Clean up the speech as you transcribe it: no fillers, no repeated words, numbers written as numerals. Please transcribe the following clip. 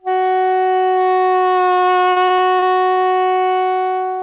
(no speech)